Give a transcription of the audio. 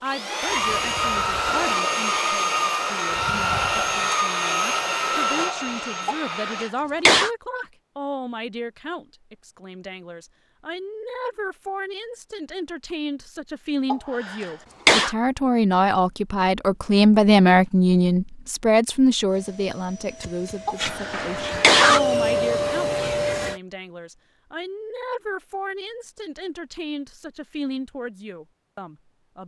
I beg your Excellency's pardon, for venturing to observe that it is already 2 o'clock. Oh, my dear Count, exclaimed Danglars, I never for an instant entertained such a feeling towards you. The territory now occupied or claimed by the American Union spreads from the shores of the Atlantic to those of the Pacific Ocean. Oh, my dear Count, exclaimed Danglars, I never for an instant entertained such a feeling towards you.